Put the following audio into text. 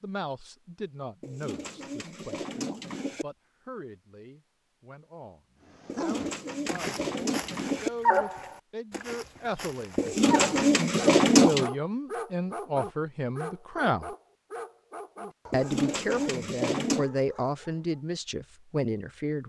The mouse did not notice this question, but hurriedly went on. Now it's time to go with Edgar Atheling, William, and offer him the crown. Had to be careful of them, for they often did mischief when interfered with.